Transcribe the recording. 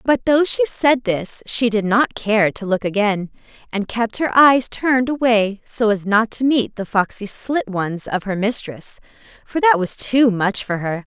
But though she said this, she did not care to look again, and kept her eyes turned away so as not to meet the foxy slit ones of her mistress, for that was too much for her.